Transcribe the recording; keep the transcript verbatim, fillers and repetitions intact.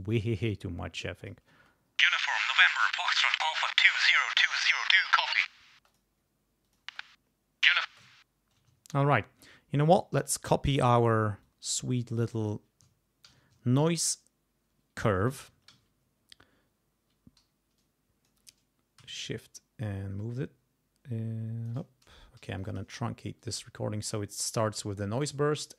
way too much, I think. Uniform November, Foxtrot Alpha two zero two zero two, copy. Unif All right, you know what? Let's copy our sweet little noise curve. Shift and move it uh, up. Okay, I'm gonna truncate this recording so it starts with the noise burst